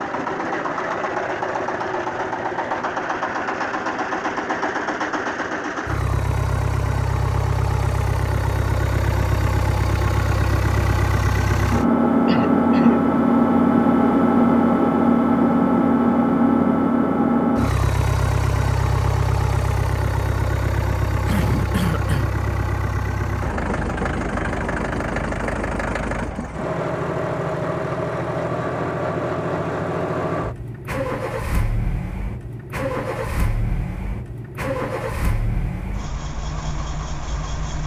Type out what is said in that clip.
(no speech)